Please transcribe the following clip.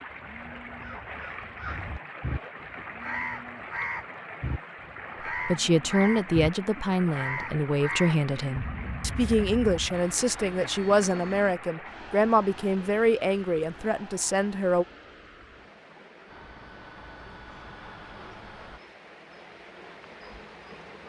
But she had turned at the edge of the pine land and waved her hand at him. Speaking English and insisting that she was an American, Grandma became very angry and threatened to send her away.